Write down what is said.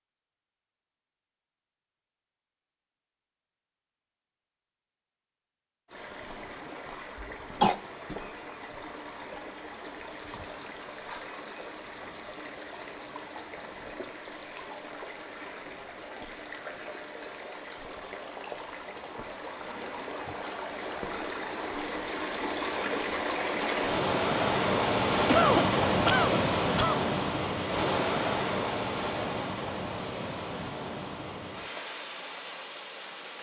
(no speech)